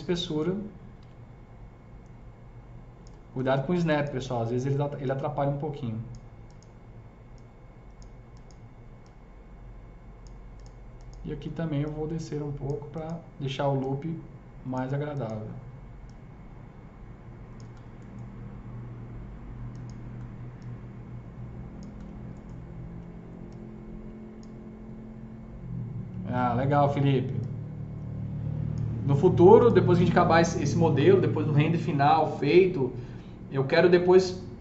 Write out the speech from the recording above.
espessura. Cuidado com o snap, pessoal, às vezes ele atrapalha um pouquinho. E aqui também eu vou descer um pouco para deixar o loop mais agradável. Ah, legal, Felipe. No futuro, depois que a gente acabar esse modelo, depois do render final feito, eu quero depois